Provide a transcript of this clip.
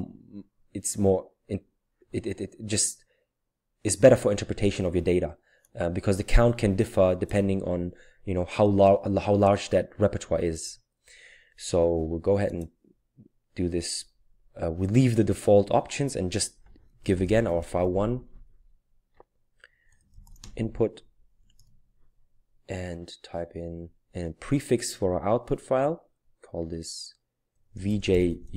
it's more, it just is better for interpretation of your data, because the count can differ depending on, you know, how large that repertoire is. So we'll go ahead and do this. We leave the default options and just give again our file1 input and type in a prefix for our output file. Call this VJ